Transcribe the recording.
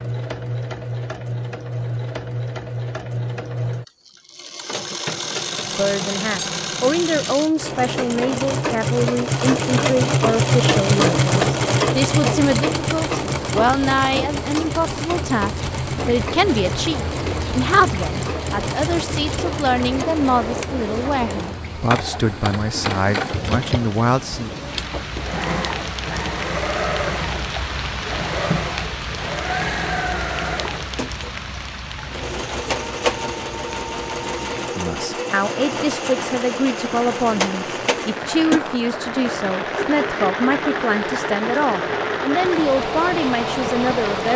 Birds and hats, or in their own special naval, cavalry, infantry, or official uniforms. This would seem a difficult, well-nigh an impossible task, but it can be achieved, and has been, at other seats of learning than modest little Wareham. Bob stood by my side, watching the wild scene. Now 8 districts had agreed to call upon him. If 2 refused to do so, Snetkow might be flanked to stand at all, and then the old party might choose another of their